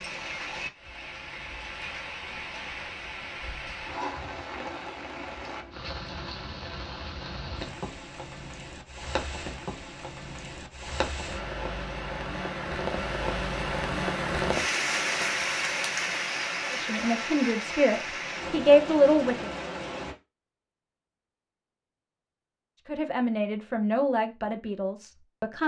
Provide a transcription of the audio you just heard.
And a kindred spirit, he gave the little wicket, which could have emanated from no leg but a beetle's, become